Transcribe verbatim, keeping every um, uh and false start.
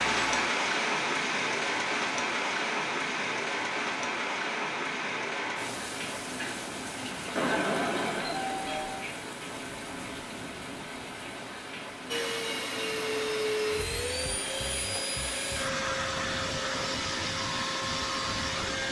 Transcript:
(no speech)